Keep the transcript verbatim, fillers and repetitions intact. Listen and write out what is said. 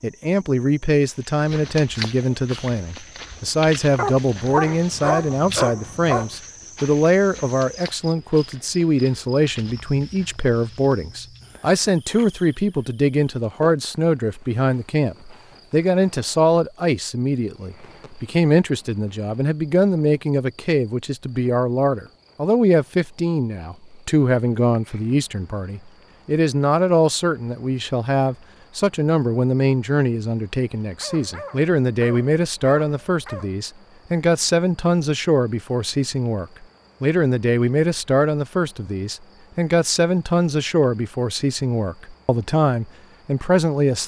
It amply repays the time and attention given to the planning. The sides have double boarding inside and outside the frames, with a layer of our excellent quilted seaweed insulation between each pair of boardings. I sent two or three people to dig into the hard snowdrift behind the camp. They got into solid ice immediately, became interested in the job, and have begun the making of a cave which is to be our larder. Although we have fifteen now, two having gone for the Eastern party, it is not at all certain that we shall have such a number when the main journey is undertaken next season. Later in the day we made a start on the first of these, and got seven tons ashore before ceasing work. Later in the day we made a start on the first of these, and got seven tons ashore before ceasing work all the time, and presently a